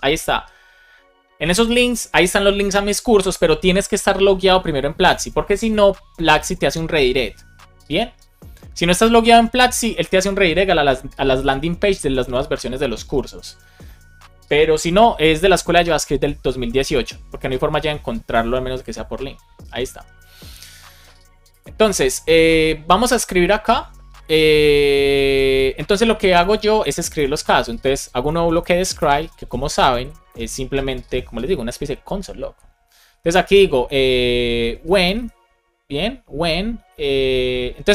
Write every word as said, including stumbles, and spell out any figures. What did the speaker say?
ahí está. En esos links, ahí están los links a mis cursos, pero tienes que estar logueado primero en Platzi, porque si no, Platzi te hace un redirect. ¿Bien? Si no estás logueado en Platzi, él te hace un redirect a las, a las landing page de las nuevas versiones de los cursos. Pero si no, es de la escuela de JavaScript del dos mil dieciocho, porque no hay forma ya de encontrarlo, a menos que sea por link. Ahí está. Entonces, eh, vamos a escribir acá. Eh, entonces lo que hago yo es escribir los casos. Entonces hago un nuevo bloque de Scry, que como saben, es simplemente, como les digo, una especie de console log. Entonces aquí digo, eh, when, bien, when, eh, entonces